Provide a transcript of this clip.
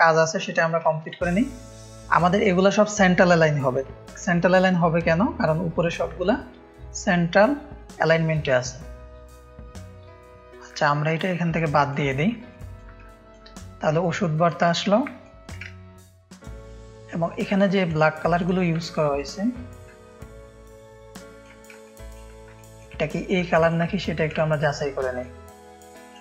কাজ আছে সেটা আমরা কমপ্লিট করে নিই। আমাদের এগুলো সব সেন্ট্রাল অ্যালাইন হবে। সেন্ট্রাল অ্যালাইন হবে কেন? কারণ উপরে সবগুলা সেন্ট্রাল অ্যালাইনমেন্টে আছে। আচ্ছা, আমরা এটা এখান থেকে বাদ দিয়ে দিই। তাহলে ওষুধ বার্তা আসলো এবং এখানে যে ব্ল্যাক কালারগুলো ইউজ করা হয়েছে এটা কি এই কালার নাকি সেটা একটু আমরা যাচাই করে নিই।